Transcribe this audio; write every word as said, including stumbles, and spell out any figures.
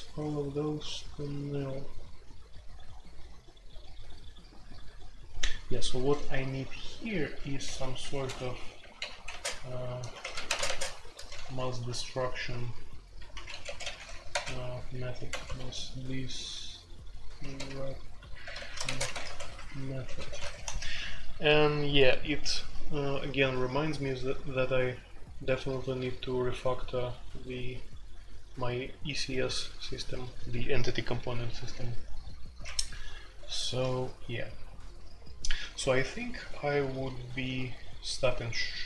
Follow those to nil. Yeah, so what I need here is some sort of uh, mass destruction uh, method. Mass destruction method. And yeah, it uh, again reminds me that, that I definitely need to refactor the my E C S system, the entity component system. So yeah, so I think I would be stopping